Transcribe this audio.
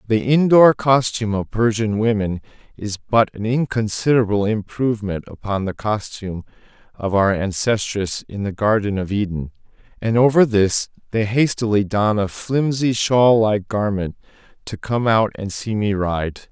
The indoor costume of Persian women is but an inconsiderable improvement upon the costume of our ancestress in the Garden of Eden, and over this they hastily don a flimsy shawl-like garment to come out and see me ride.